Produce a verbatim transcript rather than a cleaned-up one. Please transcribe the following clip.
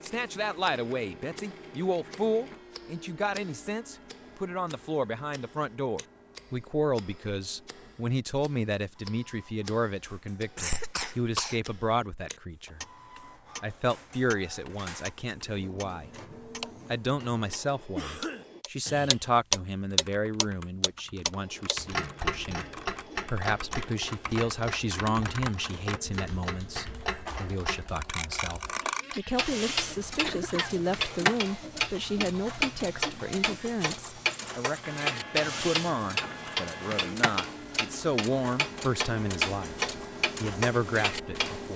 Snatch that light away, Betsy. You old fool. Ain't you got any sense? Put it on the floor behind the front door. We quarreled because when he told me that if Dmitri Fyodorovich were convicted, he would escape abroad with that creature. I felt furious at once. I can't tell you why. I don't know myself why. She sat and talked to him in the very room in which she had once received Turchina. Perhaps because she feels how she's wronged him, she hates him at moments, Alyosha thought to himself. The Kelpie looked suspicious as he left the room, but she had no pretext for interference. I reckon I'd better put him on, but I'd rather not. It's so warm. First time in his life. He had never grasped it before.